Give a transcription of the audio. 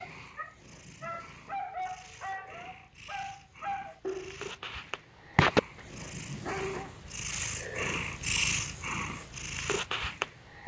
(no speech)